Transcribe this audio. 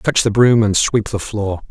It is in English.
Fetch the broom and sweep the floor.